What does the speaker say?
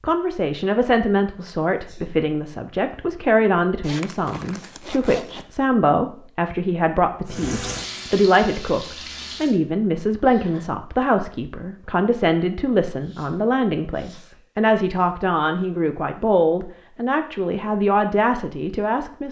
Conversation of a sentimental sort, befitting the subject, was carried on between the songs, to which Sambo, after he had brought the tea, the delighted cook, and even Mrs. Blenkinsop, the housekeeper, condescended to listen on the landing place. And as he talked on he grew quite bold, and actually had the audacity to ask Miss